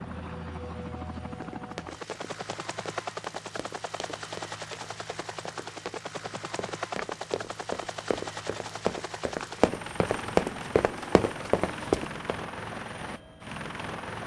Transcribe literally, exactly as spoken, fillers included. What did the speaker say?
(no speech)